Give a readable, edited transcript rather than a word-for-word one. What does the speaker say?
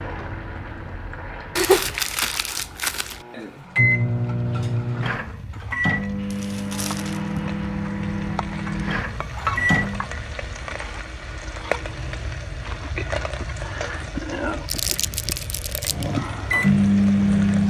(no speech)